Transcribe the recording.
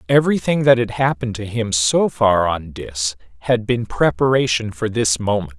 Everything that had happened to him so far on Dis had been preparation for this moment.